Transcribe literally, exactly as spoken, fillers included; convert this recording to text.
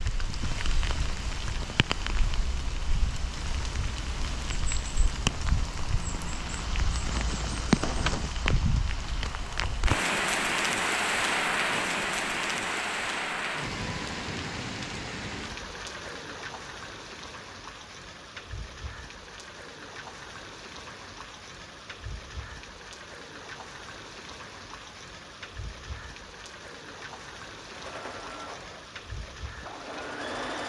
(no speech)